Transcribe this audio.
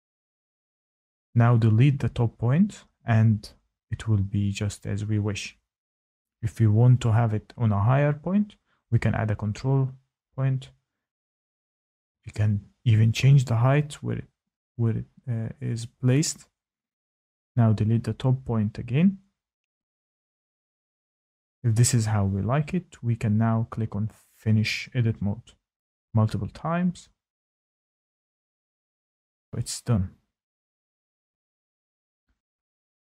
Now delete the top point and it will be just as we wish. If we want to have it on a higher point, we can add a control point. We can even change the height where it is placed. Now delete the top point again. If this is how we like it, we can now click on Finish Edit Mode multiple times. It's done.